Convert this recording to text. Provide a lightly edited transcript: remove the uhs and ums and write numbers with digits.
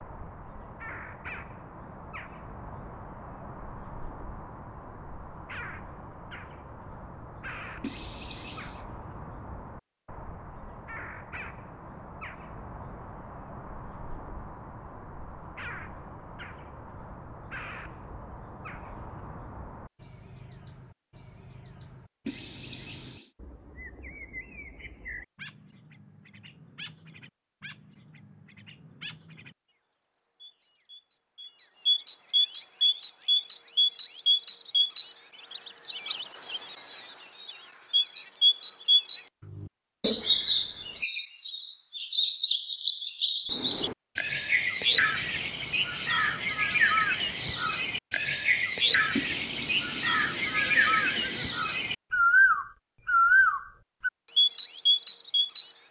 (no speech)